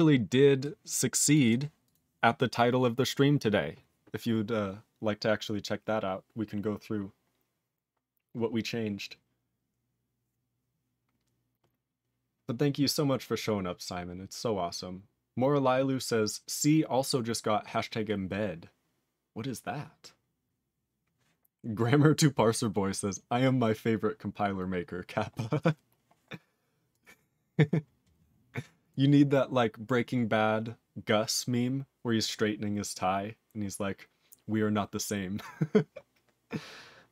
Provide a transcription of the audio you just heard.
really did succeed at the title of the stream today. If you'd like to actually check that out, we can go through what we changed. But thank you so much for showing up, Simon. It's so awesome. Moralilu says, C also just got #embed. What is that? Grammar to Parser Boy says, I am my favorite compiler maker, Kappa. You need that, like, Breaking Bad Gus meme where he's straightening his tie and he's like, we are not the same.